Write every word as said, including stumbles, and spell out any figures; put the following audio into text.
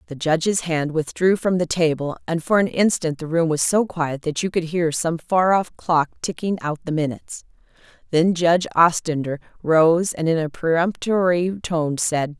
The judge's hand withdrew from the table, and for an instant the room was so quiet that you could hear some far-off clock ticking out the minutes. Then Judge Ostrander rose and in a peremptory tone said,